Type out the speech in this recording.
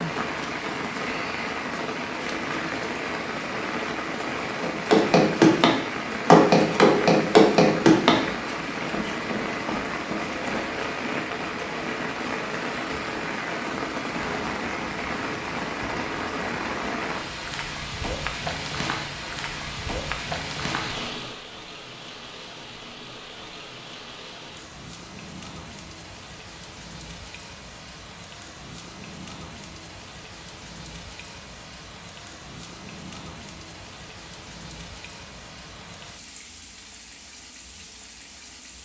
(no speech)